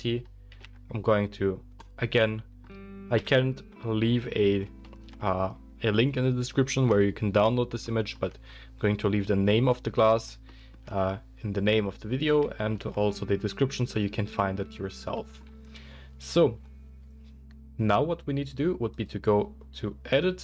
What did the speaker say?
t. I'm going to, again, I can't leave a link in the description where you can download this image, but I'm going to leave the name of the class in the name of the video and also the description so you can find it yourself. So now what we need to do would be to go to edit